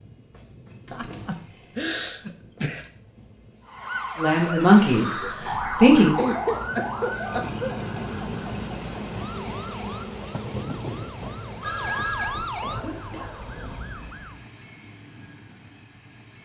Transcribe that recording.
Land of the monkeys. Thinking.